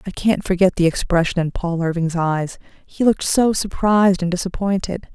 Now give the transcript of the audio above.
I can't forget the expression in Paul Irving's eyes. He looked so surprised and disappointed.